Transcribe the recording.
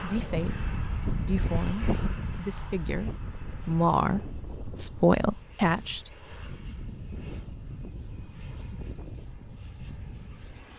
deface, deform, disfigure, mar, spoil, patched.